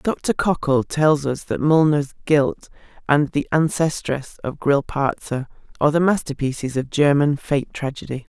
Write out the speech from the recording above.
Dr. Cockle tells us that Mullner's Guilt and The Ancestress of Grillparzer are the masterpieces of German fate tragedy.